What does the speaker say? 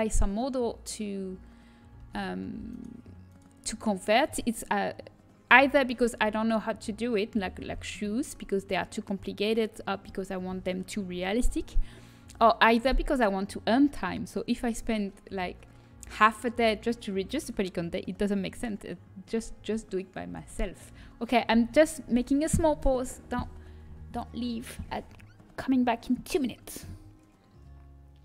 some model to convert. It's either because I don't know how to do it, like shoes, because they are too complicated, or because I want them too realistic, or either because I want to earn time. So if I spend like half a day just to reduce the polygon day, it doesn't make sense. Just do it by myself. Okay, I'm just making a small pause. Don't leave. Coming back in 2 minutes.